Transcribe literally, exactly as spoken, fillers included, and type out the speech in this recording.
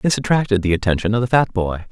This attracted the attention of the fat boy.